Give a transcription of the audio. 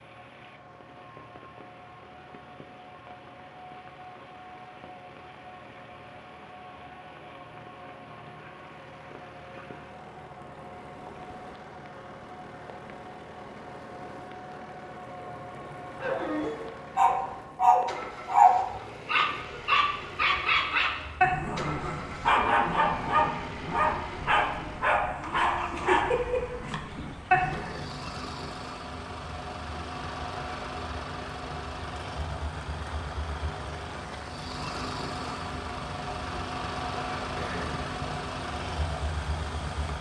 (no speech)